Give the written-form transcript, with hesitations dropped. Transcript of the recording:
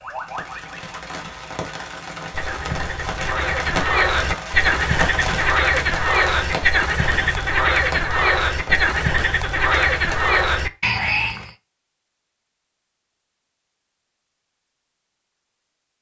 (no speech)